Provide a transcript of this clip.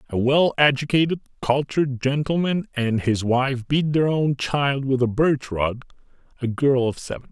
A well-educated, cultured gentleman and his wife beat their own child with a birch rod, a girl of 7.